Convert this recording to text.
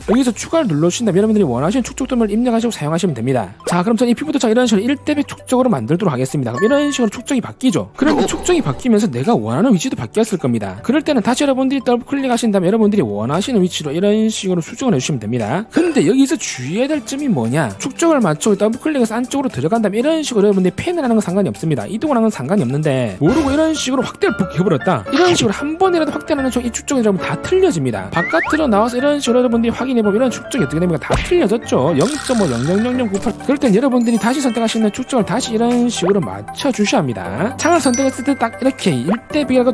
여기서 추가를 눌러주신 다음에 여러분들이 원하시는 축적점을 입력하시고 사용하시면 됩니다. 자, 그럼 전 이 피부도장 이런 식으로 1대100 축적으로 만들도록 하겠습니다. 그럼 이런 식으로 축적이 바뀌죠. 그런데 축적이 바뀌면서 내가 원하는 위치도 바뀌었을 겁니다. 그럴 때는 다시 여러분들이 더블 클릭하신 다음에 여러분들이 원하시는 위치로 이런 식으로 수정을 해주시면 됩니다. 근데 여기서 주의해야 될 점이 뭐냐, 축적을 맞추고 더블 클릭해서 안쪽으로 들어간 다음에 이런 식으로 여러분들이 펜을 하는 건 상관이 없습니다. 이동을 하는 건 상관이 없는데 모르고 이런 식으로 확대를 푹 해버렸다, 이런 식으로 한 번이라도 확대하는 이 축적이 여러분 다 틀려집니다. 바깥으로 나와서 이런 식으로 여러분들이 확인해보면 이런 축적이 어떻게 됩니까? 다 틀려졌죠. 0.5000098. 그럴 땐 여러분들이 다시 선택하시는 축적을 다시 이런 식으로 맞춰주셔야 합니다. 창을 선택했을 때 딱 이렇게 1대100이라고